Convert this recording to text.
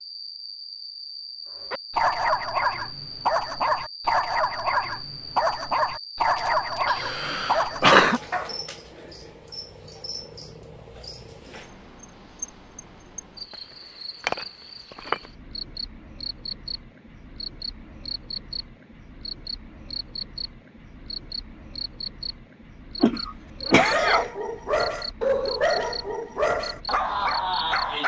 (no speech)